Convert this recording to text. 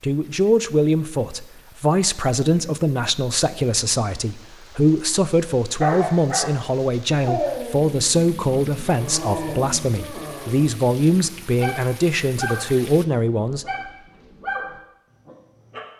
to George William Foote, Vice President of the National Secular Society, who suffered for 12 months in Holloway Jail for the so-called offence of blasphemy. These volumes, being an addition to the 2 ordinary ones,